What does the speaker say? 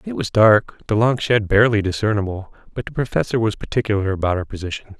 It was dark, the long shed barely discernible, but the professor was particular about our position.